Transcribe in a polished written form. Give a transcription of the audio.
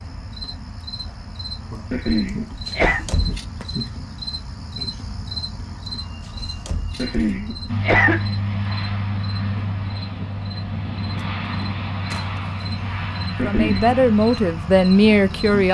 From a better motive than mere curiosity.